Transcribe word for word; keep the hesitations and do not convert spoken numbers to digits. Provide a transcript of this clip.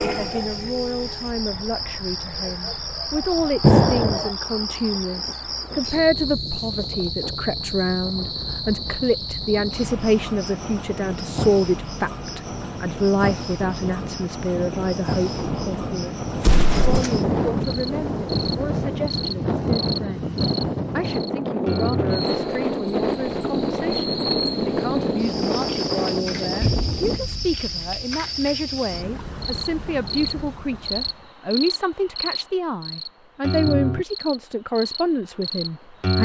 It had been a royal time of luxury to him, with all its things and contumelies, compared to the poverty that crept round and clipped the anticipation of the future down to sordid fact, and life without an atmosphere of either hope or fear. Volume brought a remembrance or a suggestion of his dead friend. "I should think you were rather a restraint on your host conversation. You can't have used the marshes while you're there. You can speak of her in that measured way, as simply a beautiful creature, only something to catch the eye." And they were in pretty constant correspondence with him.